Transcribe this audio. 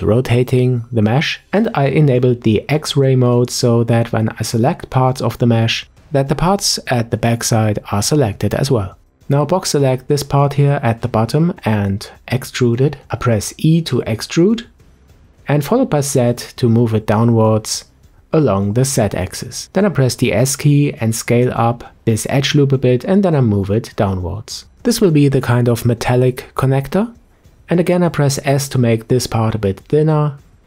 rotating the mesh, and I enabled the X-ray mode so that when I select parts of the mesh, that the parts at the backside are selected as well. Now box select this part here at the bottom and extrude it. I press E to extrude and followed by Z to move it downwards along the Z axis. Then I press the S key and scale up this edge loop a bit, and then I move it downwards. This will be the kind of metallic connector. And again I press S to make this part a bit thinner,